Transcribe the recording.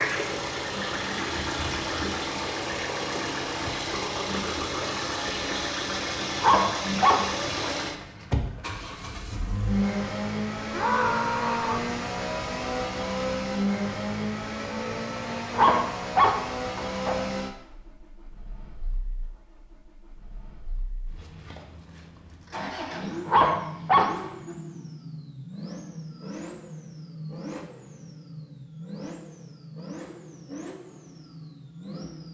(no speech)